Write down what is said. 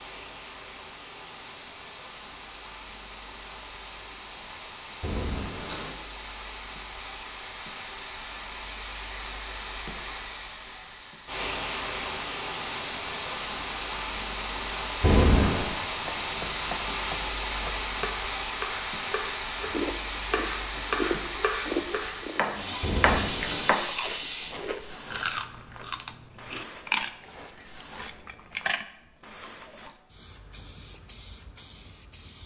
(no speech)